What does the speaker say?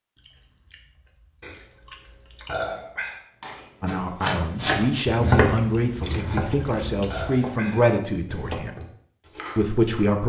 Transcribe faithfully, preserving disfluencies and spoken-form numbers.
on our islands, we shall be ungrateful if we think ourselves freed from gratitude toward him, with which we are